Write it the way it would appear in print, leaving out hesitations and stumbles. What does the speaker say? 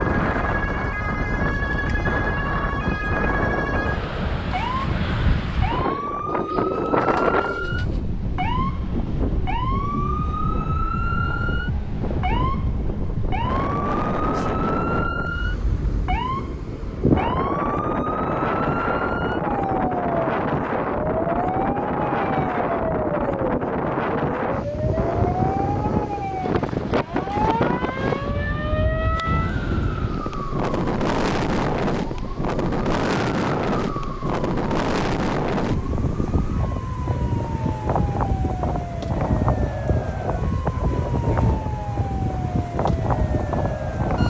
(no speech)